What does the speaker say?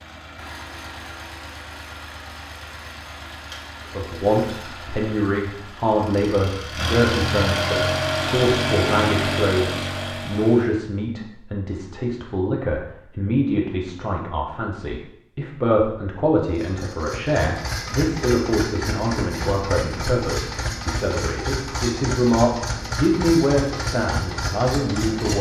For want, penury, hard labour, dirty furniture, forceful baggage clothes, nauseous meat, and distasteful liquor immediately strike our fancy. If birth and quality enter for a share, this still affords us an argument for our present purpose. To celebrate it, it is remarked, "Give me where to stand, I will use the